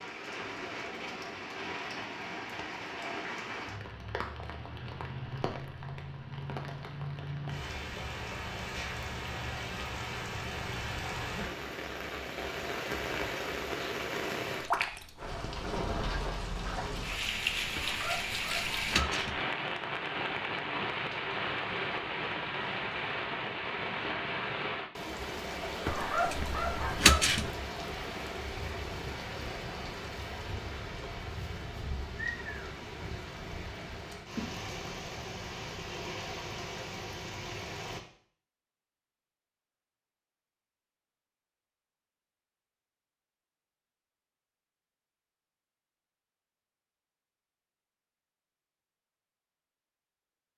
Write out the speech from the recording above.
(no speech)